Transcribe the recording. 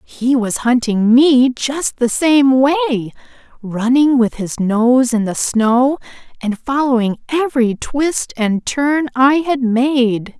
He was hunting me just the same way, running with his nose in the snow and following every twist and turn I had made.